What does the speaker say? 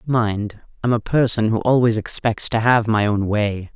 Mind, I'm a person who always expects to have my own way.